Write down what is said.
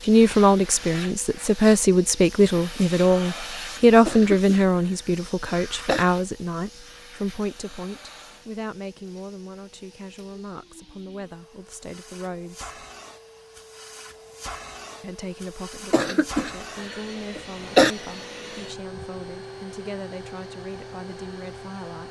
She knew from old experience that Sir Percy would speak little, if at all. He had often driven her on his beautiful coach for hours at night, from point to point, without making more than one or two casual remarks upon the weather or the state of the roads. He had taken a pocket-book from his pocket and drawn therefrom a paper, which he unfolded, and together they tried to read it by the dim red firelight.